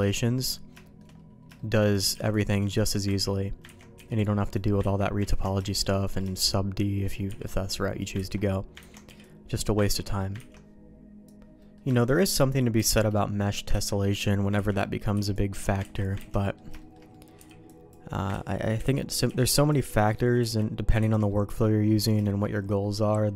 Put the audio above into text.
does everything just as easily, and you don't have to deal with all that retopology stuff and sub D if that's the route you choose to go. Just a waste of time. You know, there is something to be said about mesh tessellation whenever that becomes a big factor, but I think there's so many factors, and depending on the workflow you're using and what your goals are,